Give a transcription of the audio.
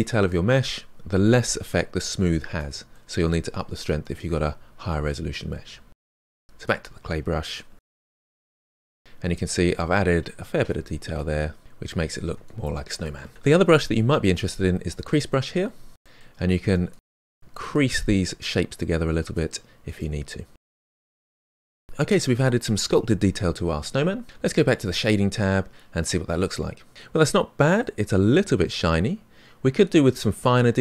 detail of your mesh, the less effect the smooth has. So you'll need to up the strength if you've got a higher resolution mesh. So back to the clay brush. And you can see I've added a fair bit of detail there, which makes it look more like a snowman. The other brush that you might be interested in is the crease brush here. And you can crease these shapes together a little bit if you need to. Okay, so we've added some sculpted detail to our snowman. Let's go back to the shading tab and see what that looks like. Well, that's not bad. It's a little bit shiny. We could do with some finer